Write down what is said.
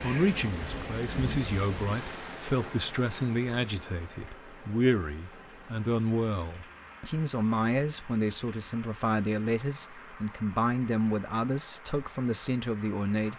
On reaching this place, Mrs. Yeobright felt distressingly agitated, weary, and unwell. Martins or Myers, when they sought to simplify their letters and combine them with others, took from the center of the ornate